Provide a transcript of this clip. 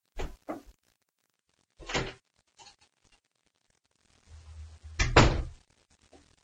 (no speech)